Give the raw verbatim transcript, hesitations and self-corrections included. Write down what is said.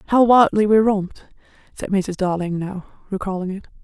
How wildly we romped, said Missus Darling now, recalling it.